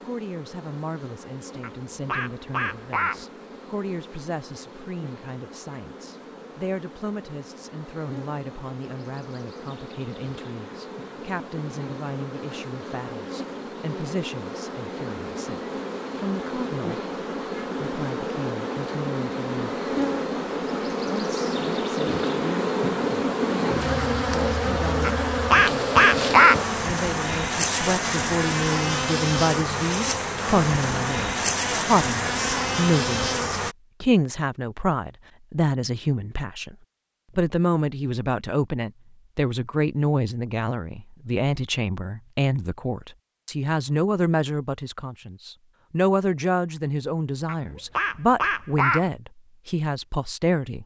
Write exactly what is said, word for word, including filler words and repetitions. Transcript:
Courtiers have a marvelous instinct in scenting the turn of events. Courtiers possess a supreme kind of science. They are diplomatists in throwing light upon the unraveling of complicated intrigues, captains in divining the issue of battles, and physicians in curing the sick. "From the cardinal," replied the king, continuing to read. "Once you said you knew the cardinal. Ask Madame Will they remain to sweat the forty millions given by this deed? Pardonnez, my lord. Haughtiness, nobleness. Kings have no pride. That is a human passion." But at the moment he was about to open it, there was a great noise in the gallery, the antechamber, and the court. "He has no other measure but his conscience, no other judge than his own desires. But when dead, he has posterity.